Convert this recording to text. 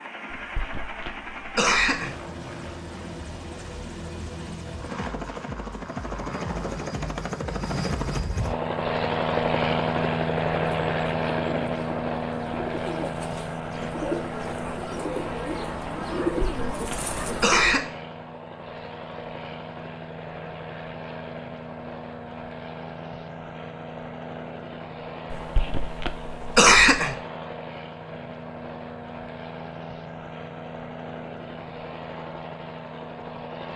(no speech)